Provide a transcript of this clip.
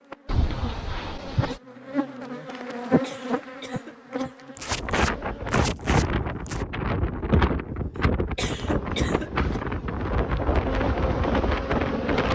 (no speech)